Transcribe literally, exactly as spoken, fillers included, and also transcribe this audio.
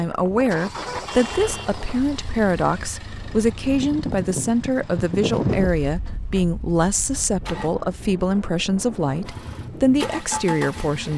I'm aware that this apparent paradox was occasioned by the center of the visual area being less susceptible of feeble impressions of light than the exterior portions